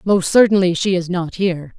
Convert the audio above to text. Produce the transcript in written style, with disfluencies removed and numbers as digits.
Most certainly she is not here.